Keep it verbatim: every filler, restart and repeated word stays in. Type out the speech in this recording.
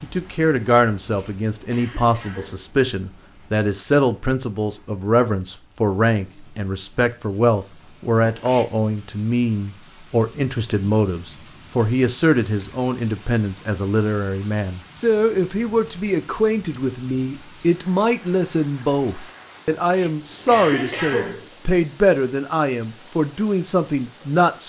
He took care to guard himself against any possible suspicion that his settled principles of reverence for rank and respect for wealth were at all owing to mean or interested motives, for he asserted his own independence as a literary man. "Sir, if he were to be acquainted with me, it might lessen both, and I am sorry to say, paid better than I am for doing something not